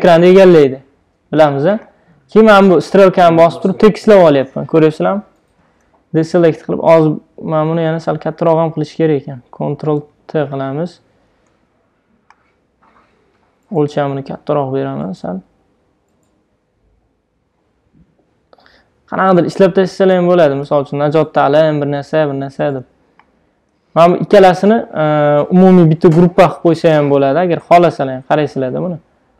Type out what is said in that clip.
ekranni egallaydi. Bilamiz. Keyin men bu strelkani bosib turib tekislab olyapman. Ko'ryapsizlarmi? Deselect qilib, hozir men buni yana sal kattaroq ham qilish kerak ekan. Ctrl T qilamiz. O'lchamini kattaroq beraman sal. Qanaqadir ishlab tashlasalar ham bo'ladi. Misol uchun najot ta'lim, bir narsa deb. Mana bu ikkalasini umumiy bitta gruppa qilib qo'ysa ham bo'ladi, agar xohlasalar ham. Qaraysizlar buni.